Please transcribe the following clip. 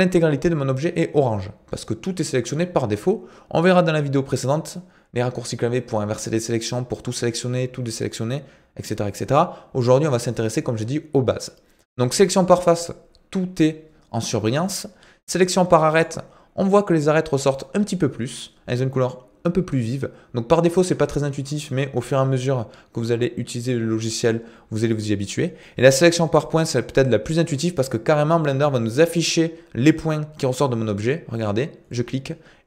L'intégralité de mon objet est orange, parce que tout est sélectionné par défaut. On verra dans la vidéo précédente les raccourcis clavier pour inverser les sélections, pour tout sélectionner, tout désélectionner, etc. etc. Aujourd'hui, on va s'intéresser, comme j'ai dit, aux bases. Donc, sélection par face, tout est en surbrillance. Sélection par arête, on voit que les arêtes ressortent un petit peu plus. Elles ont une couleur un peu plus vive. Donc, par défaut, c'est pas très intuitif, mais au fur et à mesure que vous allez utiliser le logiciel, vous allez vous y habituer. Et la sélection par point, c'est peut-être la plus intuitive parce que carrément, Blender va nous afficher les points qui ressortent de mon objet. Regardez, je clique